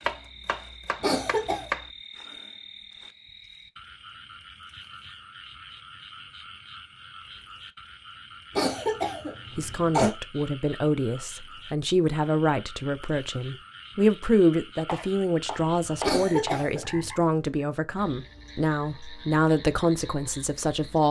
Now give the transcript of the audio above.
His conduct would have been odious, and she would have a right to reproach him. We have proved that the feeling which draws us toward each other is too strong to be overcome. Now that the consequences of such a fall